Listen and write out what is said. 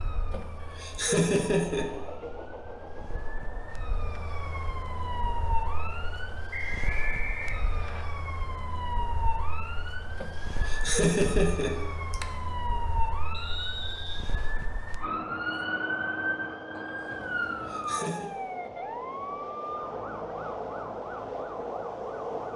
(no speech)